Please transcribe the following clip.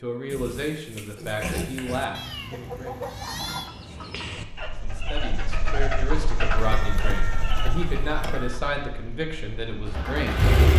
to a realization of the fact that he laughed. Studied this characteristic of Rodney Crane, and he could not but assign the conviction that it was Crane